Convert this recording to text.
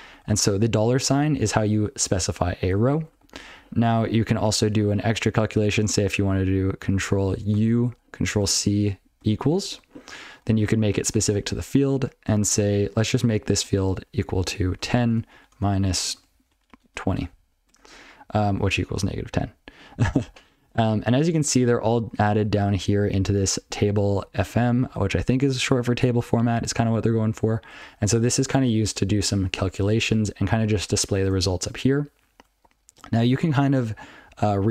And so the $sign is how you specify a row. Now you can also do an extra calculation. Say if you want to do Control U, Control C equals, then you can make it specific to the field and say, let's just make this field equal to 10 minus 20, which equals -10. And as you can see, they're all added down here into this table FM, which I think is short for table format. It's kind of what they're going for. And so this is kind of used to do some calculations and kind of just display the results up here. Now you can kind of